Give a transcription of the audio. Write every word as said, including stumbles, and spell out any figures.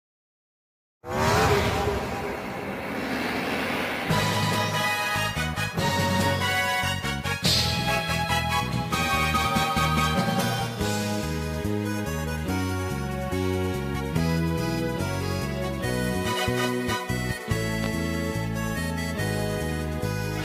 (no speech)